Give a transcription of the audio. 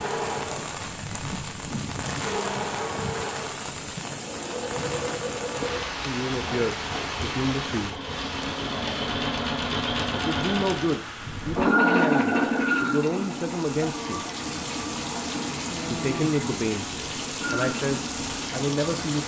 A moon appeared between the trees. You'll do no good. You don't need the animals. It would only set them against you. He thickened with the pain, and I said, I will never see you